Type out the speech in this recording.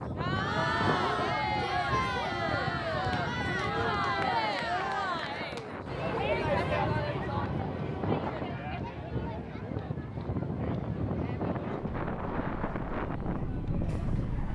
(no speech)